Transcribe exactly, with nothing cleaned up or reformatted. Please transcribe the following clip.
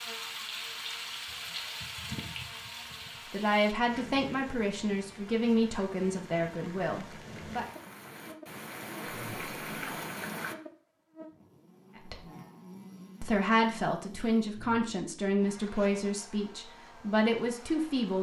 that I have had to thank my parishioners for giving me tokens of their goodwill. But Arthur had felt a twinge of conscience during Mister Poyser's speech, but it was too feeble